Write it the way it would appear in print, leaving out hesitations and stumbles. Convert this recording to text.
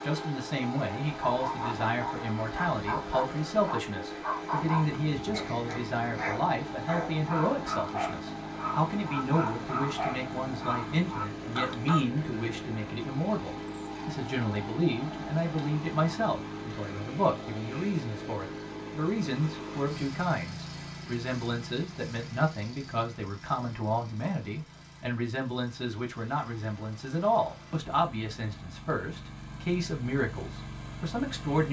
Just in the same way, he calls the desire for immortality paltry selfishness, forgetting that he has just called the desire for life a healthy and heroic selfishness. How can it be noble to wish to make one's life infinite, and yet mean to wish to make it immortal? This is generally believed, and I believed it myself, until I wrote a book giving the reasons for it. The reasons were of two kinds: resemblances that meant nothing because they were common to all humanity, and resemblances which were not resemblances at all. Most obvious instance first: case of miracles. For some extraordinary